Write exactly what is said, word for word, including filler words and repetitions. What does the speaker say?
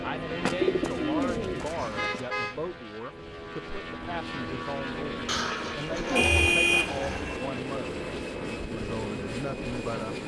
I've engaged a large barge at the boat wharf to put the passengers on board, and they will take them all in one load. So there's nothing but a